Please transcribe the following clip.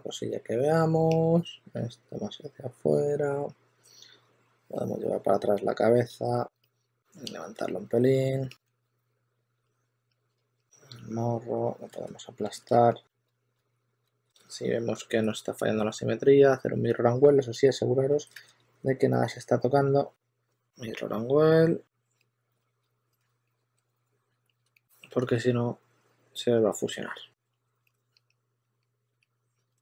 cosilla que veamos. Esto más hacia afuera. Podemos llevar para atrás la cabeza, levantarlo un pelín. El morro lo podemos aplastar. Si vemos que no está fallando la simetría, hacer un mirror and well, eso sí, aseguraros de que nada se está tocando. Mirror and well. Porque si no, se va a fusionar.